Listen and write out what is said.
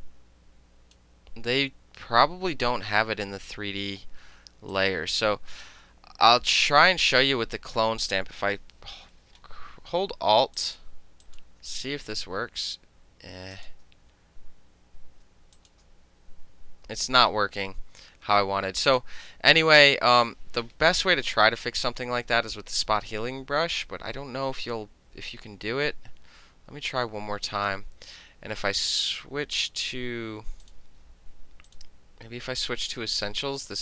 they probably don't have it in the 3D layer. So I'll try and show you with the clone stamp. If I hold Alt, see if this works. It's not working how I wanted. So anyway, the best way to try to fix something like that is with the spot healing brush, but I don't know if you can do it. Let me try one more time. And if I switch to, maybe if I switch to Essentials, this